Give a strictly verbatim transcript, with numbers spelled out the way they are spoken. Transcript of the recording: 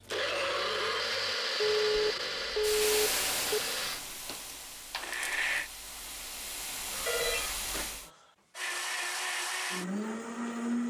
Mm-hmm.